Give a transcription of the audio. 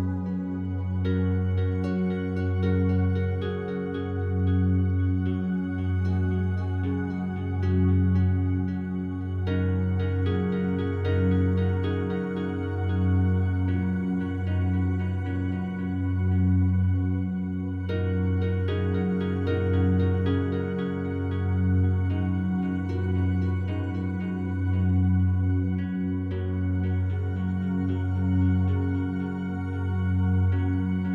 (no speech)